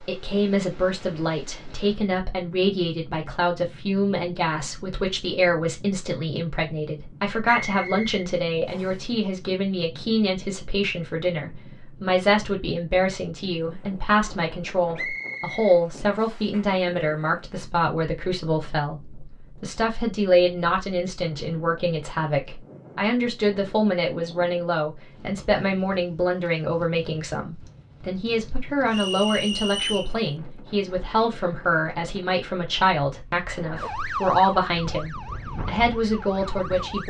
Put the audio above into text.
It came as a burst of light, taken up and radiated by clouds of fume and gas with which the air was instantly impregnated. I forgot to have luncheon today, and your tea has given me a keen anticipation for dinner. My zest would be embarrassing to you, and past my control. A hole, several feet in diameter, marked the spot where the crucible fell. The stuff had delayed not an instant in working its havoc. I understood the fulminate was running low, and spent my morning blundering over making some. Then he has put her on a lower intellectual plane. He is withheld from her as he might from a child. Maxineff were all behind him. Ahead was a goal toward which he